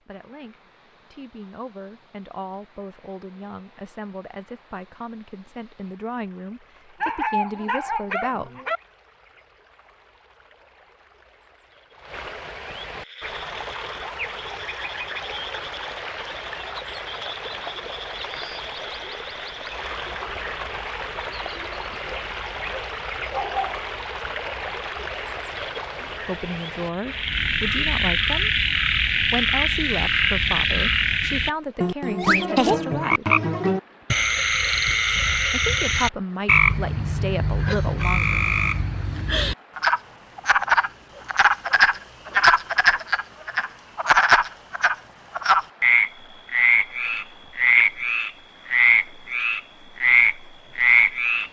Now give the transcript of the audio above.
But at length, tea being over, and all, both old and young, assembled as if by common consent in the drawing room, it began to be whispered about. Opening a drawer, "Would you not like them?" When Elsie left her father, she found that the Carringtons had just arrived. "I think your papa might let you stay up a little longer."